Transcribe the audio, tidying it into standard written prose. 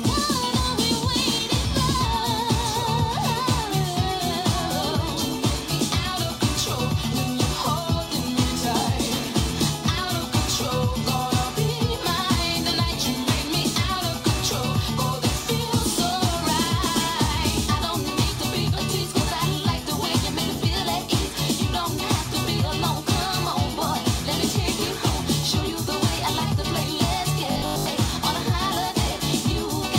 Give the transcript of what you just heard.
(no speech)